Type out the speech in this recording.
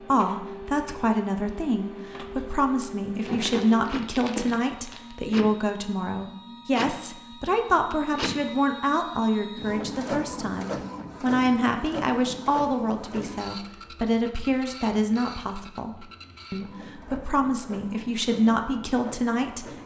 "Ah, that's quite another thing. But promise me, if you should not be killed tonight, that you will go tomorrow." "Yes, but I thought perhaps you had worn out all your courage the first time. When I am happy, I wish all the world to be so, but it appears that is not possible." "But promise me, if you should not be killed tonight,